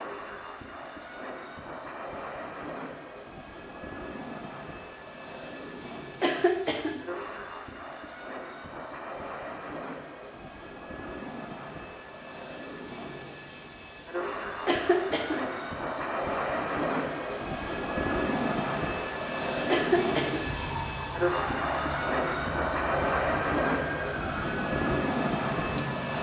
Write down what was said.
(no speech)